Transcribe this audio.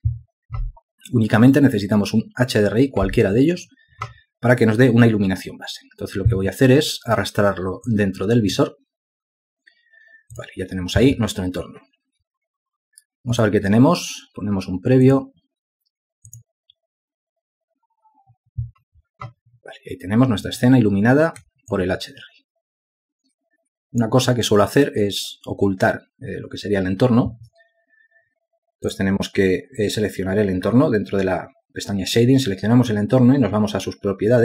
Únicamente necesitamos un HDRI, cualquiera de ellos, para que nos dé una iluminación base. Entonces lo que voy a hacer es arrastrarlo dentro del visor. Vale, ya tenemos ahí nuestro entorno. Vamos a ver qué tenemos. Ponemos un previo. Vale, ahí tenemos nuestra escena iluminada por el HDRI. Una cosa que suelo hacer es ocultar lo que sería el entorno. Entonces tenemos que seleccionar el entorno dentro de la pestaña Shading, seleccionamos el entorno y nos vamos a sus propiedades.